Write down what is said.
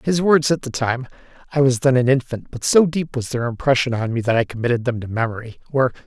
His words at the time, "I was then an infant, but so deep was their impression on me that I committed them to memory," were